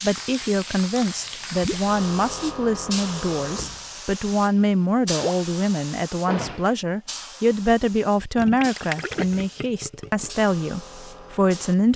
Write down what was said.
But if you're convinced that one mustn't listen at doors, but one may murder old women at one's pleasure, you'd better be off to America and make haste, I tell you, for it's an